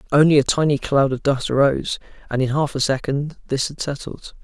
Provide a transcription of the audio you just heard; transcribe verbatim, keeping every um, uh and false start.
Only a tiny cloud of dust arose, and in half a second this had settled.